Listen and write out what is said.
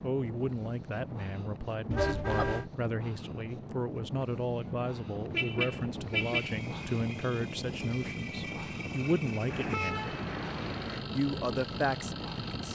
"Oh, you wouldn't like that, ma'am," replied Mrs. Bartle, rather hastily, for it was not at all advisable, with reference to the lodgings, to encourage such notions. "You wouldn't like it, ma'am." "You are the facts,